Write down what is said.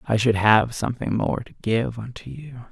I should have something more to give unto you.